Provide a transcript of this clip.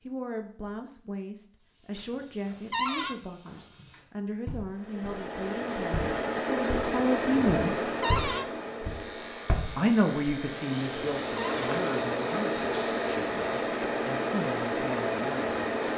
He wore a blouse waist, a short jacket, and knickerbockers. Under his arm, he held a golden gun that was as tall as he was. I know where you could see Miss Wilson. She said, and someone